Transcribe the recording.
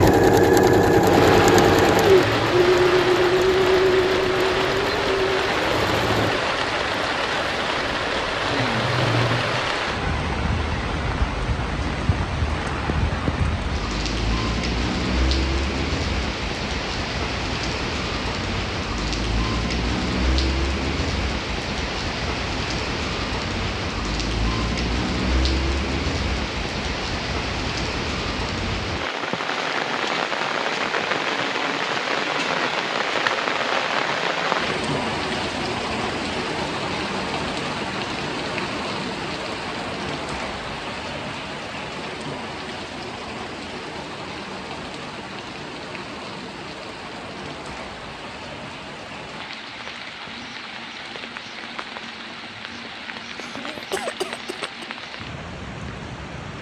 (no speech)